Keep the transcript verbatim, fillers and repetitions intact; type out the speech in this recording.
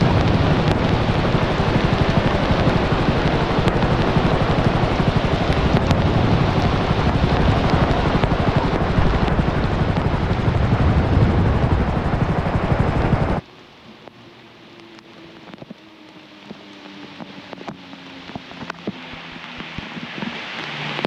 (no speech)